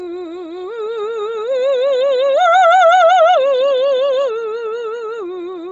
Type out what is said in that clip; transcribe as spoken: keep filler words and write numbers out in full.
(no speech)